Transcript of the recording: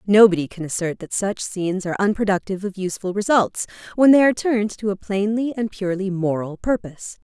Nobody can assert that such scenes are unproductive of useful results when they are turned to a plainly and purely moral purpose.